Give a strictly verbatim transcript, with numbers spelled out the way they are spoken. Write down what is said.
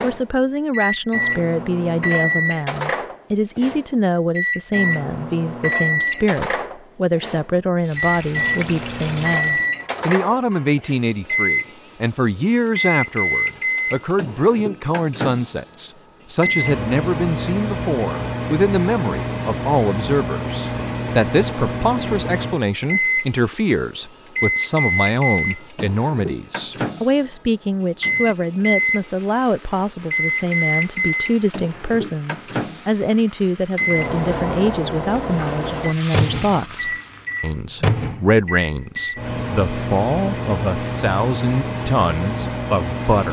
For supposing a rational spirit be the idea of a man, it is easy to know what is the same man, viz. The same spirit, whether separate or in a body, will be the same man. In the autumn of eighteen eighty-three, and for years afterward, occurred brilliant colored sunsets, such as had never been seen before within the memory of all observers. That this preposterous explanation interferes with some of my own enormities. A way of speaking which whoever admits must allow it possible for the same man to be two distinct persons, as any two that have lived in different ages without the knowledge of one another's thoughts. Rains. Red rains. The fall of a thousand tons of butter.